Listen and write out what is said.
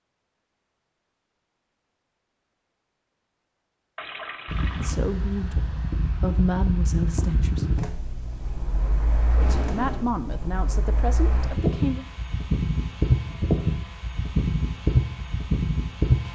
So good. Of Mademoiselle Stangerson. Matt Monmouth announced that the president of the Cambridge